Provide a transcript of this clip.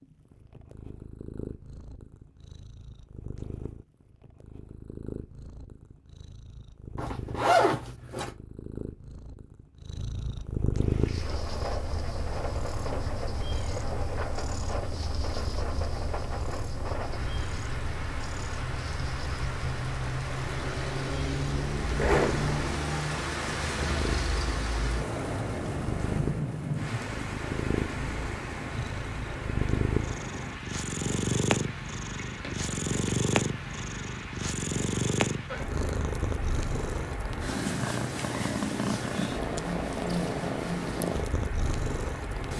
(no speech)